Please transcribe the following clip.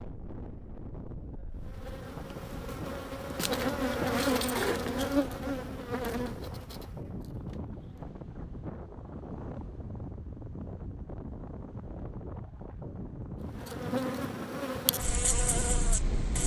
(no speech)